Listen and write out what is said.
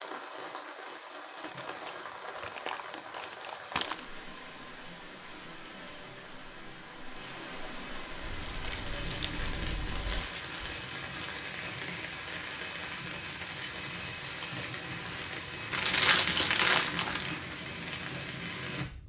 (no speech)